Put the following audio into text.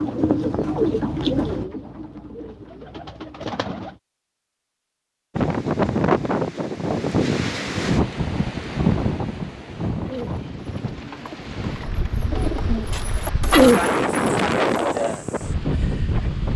(no speech)